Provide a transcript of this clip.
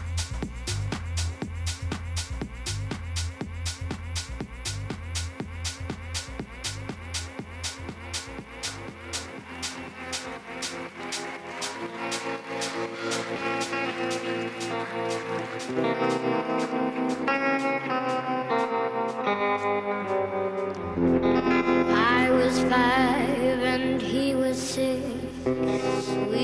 I was 5 and he was 6.